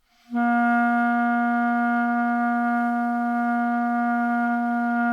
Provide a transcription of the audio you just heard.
(no speech)